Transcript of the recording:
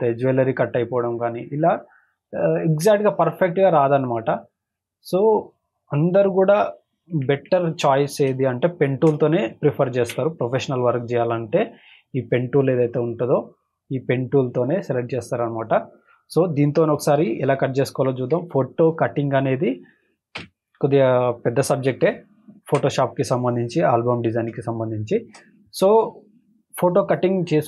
Jewellery cut అయిపోవడం కానీ ఇలా ఎగ్జాక్ట్గా పర్ఫెక్ట్గా రాదనమాట. సో అందరు కూడా బెటర్ చాయిస్ ఏది అంటే పెన్ టూల్తోనే ప్రిఫర్ చేస్తారు. ప్రొఫెషనల్ వర్క్ చేయాలంటే ఈ పెన్ టూల్ ఏదైతే ఉంటుందో ఈ పెన్ టూల్తోనే సెలెక్ట్ చేస్తారనమాట. సో దీంతో ఒకసారి ఎలా కట్ చేసుకోవాలో చూద్దాం. ఫోటో కటింగ్ అనేది కొద్దిగా పెద్ద సబ్జెక్టే, ఫోటోషాప్కి సంబంధించి, ఆల్బమ్ డిజైన్కి సంబంధించి. So photo cutting